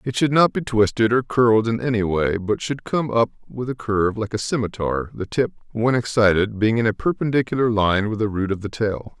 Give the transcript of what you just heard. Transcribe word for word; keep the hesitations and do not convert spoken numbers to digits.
It should not be twisted or curled in any way, but should come up with a curve like a scimitar, the tip, when excited, being in a perpendicular line with the root of the tail.